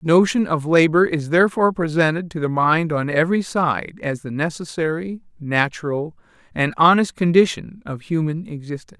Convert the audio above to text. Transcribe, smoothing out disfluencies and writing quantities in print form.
notion of labor is therefore presented to the mind on every side as the necessary, natural, and honest condition of human existence.